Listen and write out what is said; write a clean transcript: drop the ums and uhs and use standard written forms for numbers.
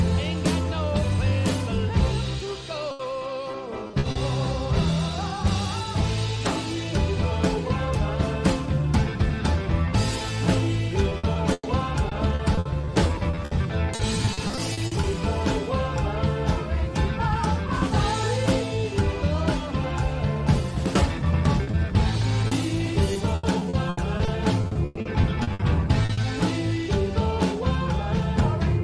(no speech)